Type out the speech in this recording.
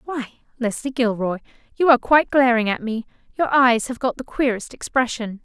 Why, Leslie Gilroy, you are quite glaring at me. Your eyes have got the queerest expression."